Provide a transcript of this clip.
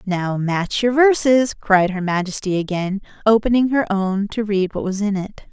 "Now match your verses," cried Her Majesty again, opening her own to read what was in it.